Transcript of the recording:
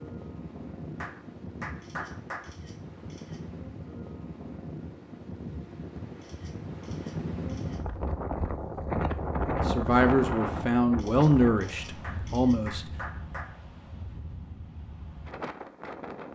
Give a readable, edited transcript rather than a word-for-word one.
Survivors were found well nourished, almost